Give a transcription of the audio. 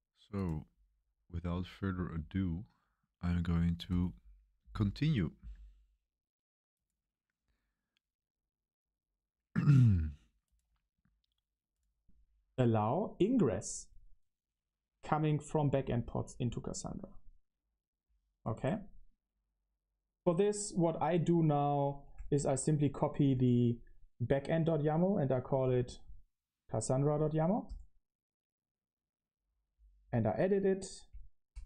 So, without further ado, I'm going to continue. Allow ingress coming from backend pods into Cassandra. Okay. For this, what I do now is I simply copy the backend.yaml and I call it cassandra.yaml. And I edit it